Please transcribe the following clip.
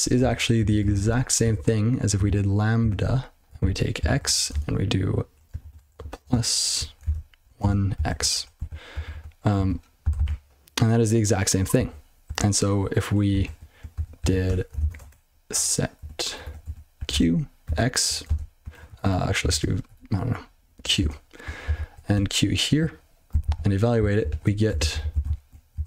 is actually the exact same thing as if we did lambda. We take x and we do plus 1x. And that is the exact same thing. And so if we did set q x, actually let's do, I don't know, q, and q here, and evaluate it, we get